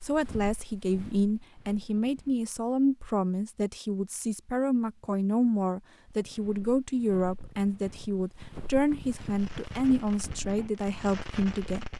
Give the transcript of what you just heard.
So at last he gave in, and he made me a solemn promise that he would see Sparrow McCoy no more, that he would go to Europe, and that he would turn his hand to any honest trade that I helped him to get.